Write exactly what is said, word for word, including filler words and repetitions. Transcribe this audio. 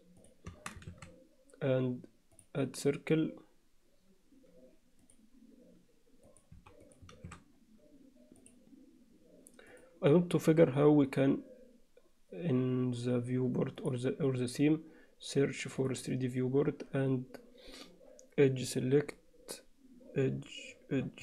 and add circle. I want to figure how we can in the viewport or the or the theme search for three D viewport and edge select edge edge